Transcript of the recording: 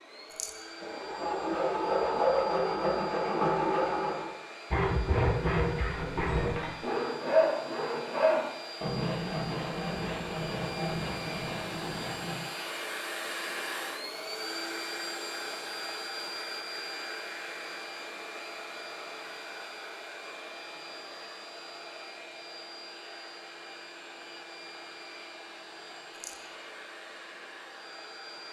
(no speech)